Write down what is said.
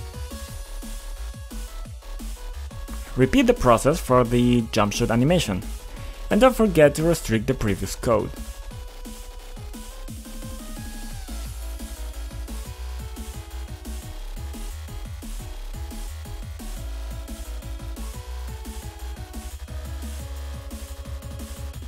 Repeat the process for the jump shot animation, and don't forget to restrict the previous code.